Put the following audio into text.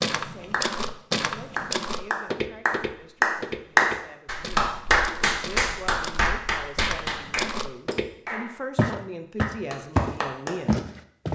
Okay, let's see. Is it a practice or just tradition in the Sabbath week? This was in no part a Saturday blessing, and first from the enthusiasm of young men.